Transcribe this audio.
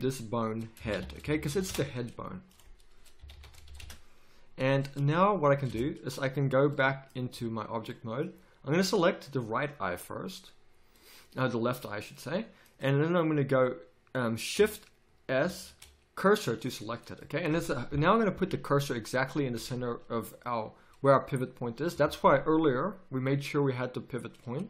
this bone head, okay, because it's the head bone. And now what I can do is I can go back into my object mode. I'm going to select the right eye first, the left eye I should say, and then I'm going to go Shift S cursor to select it, okay, and now I'm going to put the cursor exactly in the center of where our pivot point is. That's why earlier we made sure we had the pivot point.